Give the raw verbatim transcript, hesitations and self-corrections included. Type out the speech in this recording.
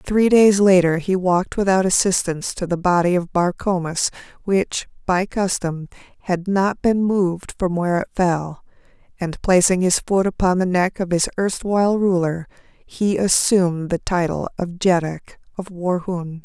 Three days later he walked without assistance to the body of Barcomas, which, by custom, had not been moved from where it fell, and placing his foot upon the neck of his erstwhile ruler, he assumed the title of Jeddak of Warhun.